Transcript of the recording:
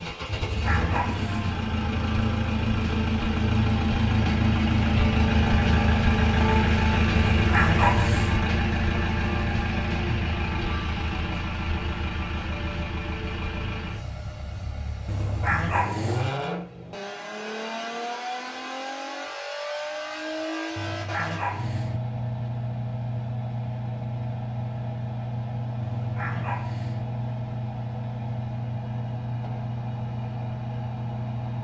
(no speech)